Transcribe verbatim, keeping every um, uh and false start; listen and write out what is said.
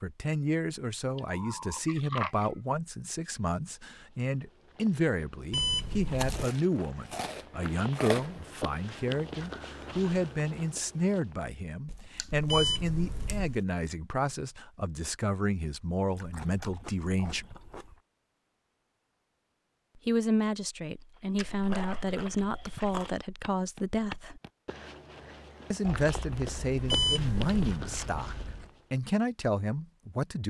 For ten years or so, I used to see him about once in six months, and invariably, he had a new woman, a young girl of fine character, who had been ensnared by him and was in the agonizing process of discovering his moral and mental derangement. He was a magistrate, and he found out that it was not the fall that had caused the death. He has invested his savings in mining stock. And can I tell him what to do